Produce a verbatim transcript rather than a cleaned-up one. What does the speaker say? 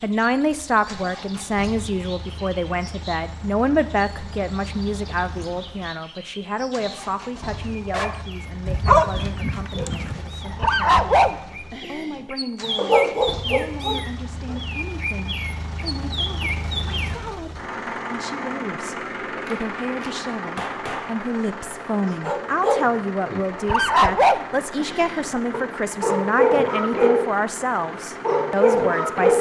At nine, they stopped work and sang as usual before they went to bed. No one but Beth could get much music out of the old piano, but she had a way of softly touching the yellow keys and making a pleasant accompaniment to the simple sound. Oh, my brain whirled. I no longer understand anything. Oh my God, my God. And she rose, with her hair disheveled and her lips foaming. I'll tell you what we'll do, Beth. Let's each get her something for Christmas and not get anything for ourselves. Those words by